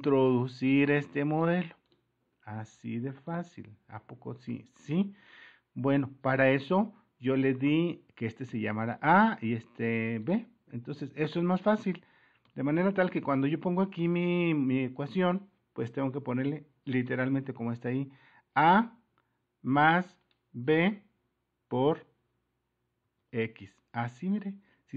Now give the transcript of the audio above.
introducir este modelo. Así de fácil. ¿A poco sí? ¿Sí? Bueno, para eso yo le di que este se llamara A y este B. Entonces, eso es más fácil. De manera tal que cuando yo pongo aquí mi ecuación, pues tengo que ponerle literalmente como está ahí. A más B por X. Así, mire.